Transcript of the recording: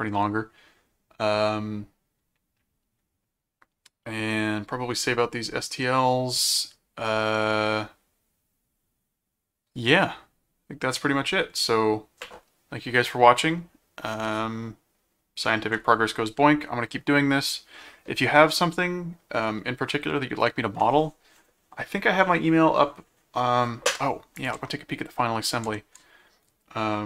running longer. And probably save out these STLs. Yeah, I think that's pretty much it. So thank you guys for watching. Scientific Progress Goes Boink. I'm going to keep doing this. If you have something in particular that you'd like me to model, I think I have my email up. Oh, yeah, I'll go take a peek at the final assembly.